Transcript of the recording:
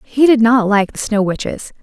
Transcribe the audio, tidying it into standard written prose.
He did not like the Snow Witches.